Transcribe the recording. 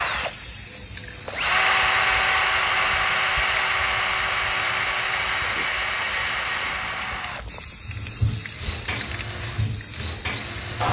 (no speech)